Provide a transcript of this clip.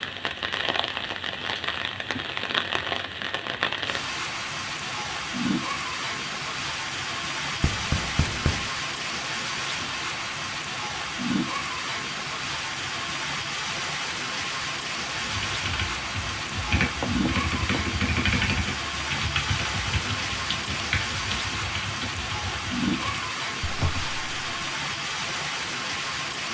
(no speech)